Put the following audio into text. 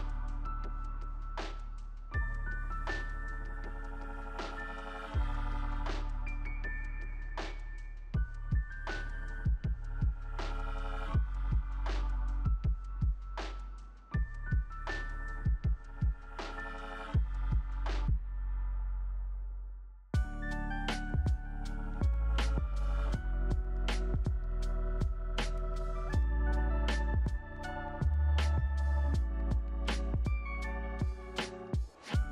(no speech)